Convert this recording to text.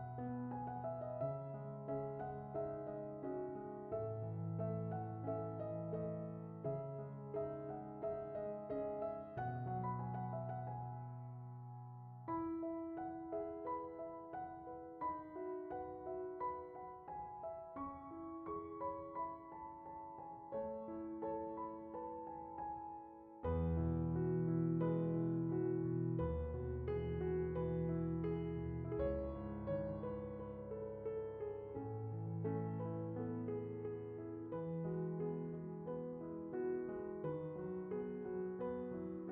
(no speech)